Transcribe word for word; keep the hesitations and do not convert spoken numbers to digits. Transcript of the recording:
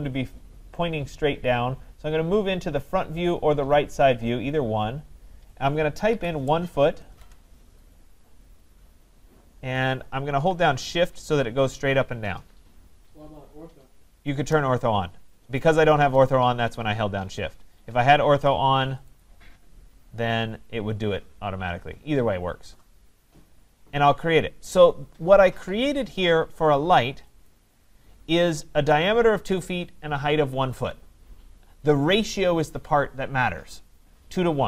to be pointing straight down. So I'm going to move into the front view or the right side view, either one. I'm going to type in one foot. And I'm going to hold down Shift so that it goes straight up and down. What about ortho? You could turn ortho on. Because I don't have ortho on, that's when I held down Shift. If I had ortho on, then it would do it automatically. Either way works. And I'll create it. So what I created here for a light is a diameter of two feet and a height of one foot. The ratio is the part that matters, two to one.